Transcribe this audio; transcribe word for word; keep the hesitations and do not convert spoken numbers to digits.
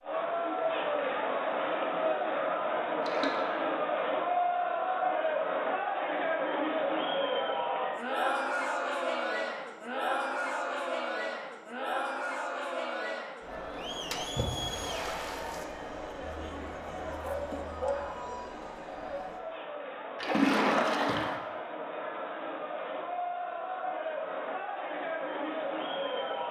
(no speech)